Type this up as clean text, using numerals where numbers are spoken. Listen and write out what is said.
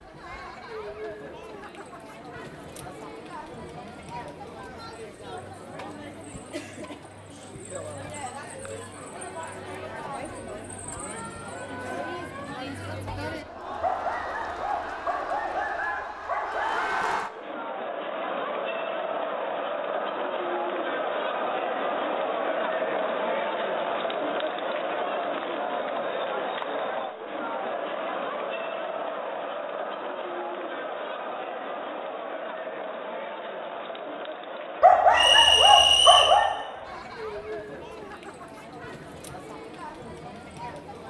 (no speech)